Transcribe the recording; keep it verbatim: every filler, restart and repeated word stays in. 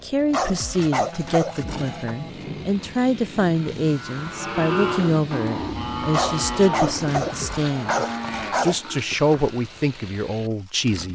Carrie proceeded to get the clipper and tried to find the agents by looking over it as she stood beside the stand. Just to show what we think of your old cheesy